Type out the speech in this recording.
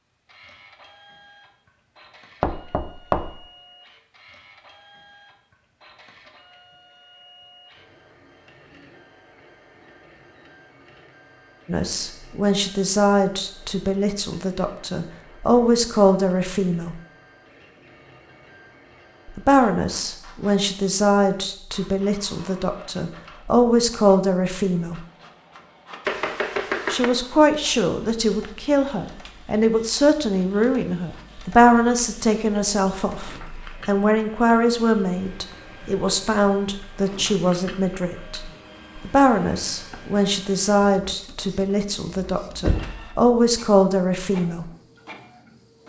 When she desired to belittle the doctor, always called her a female. The Baroness, when she desired to belittle the doctor, always called her a female. She was quite sure that it would kill her, and it would certainly ruin her. The Baroness had taken herself off, and when inquiries were made, it was found that she was at Madrid. The Baroness, when she desired to belittle the doctor, always called her a female.